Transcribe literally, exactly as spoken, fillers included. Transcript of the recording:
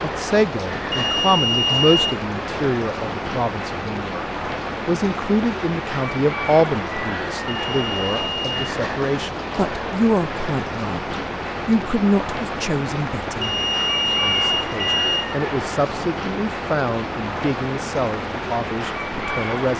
But Sego, in common with most of the interior of the province of New York, was included in the county of Albany previously to the War of the Separation. But you are quite right. You could not have chosen better. On this occasion, and it was subsequently found in digging the cellar of the author's paternal residence.